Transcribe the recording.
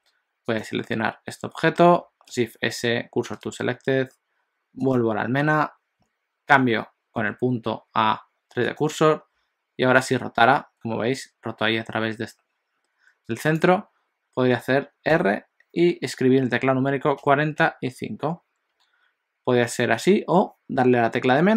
Voy a seleccionar este objeto, Shift S, Cursor to Selected, vuelvo a la almena, cambio con el punto a 3D Cursor y ahora si rotara, como veis, roto ahí a través del centro, podría hacer R y escribir el teclado numérico 45. Podría ser así o darle a la tecla de menos